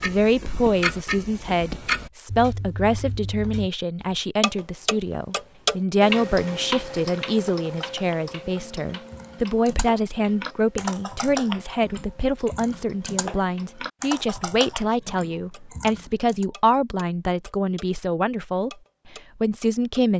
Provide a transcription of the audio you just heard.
The very poise of Susan's head spelt aggressive determination as she entered the studio, and Daniel Burton shifted uneasily in his chair as he faced her. The boy put out his hand gropingly, turning his head with the pitiful uncertainty of the blind. "You just wait till I tell you. And it's because you are blind that it's going to be so wonderful." When Susan came in